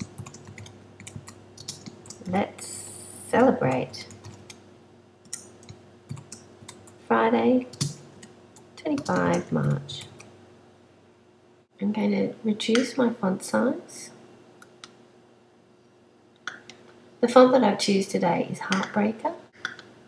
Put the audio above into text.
Let's celebrate. Friday, 25 March. I'm going to reduce my font size. The font that I've chosen today is Heartbreaker.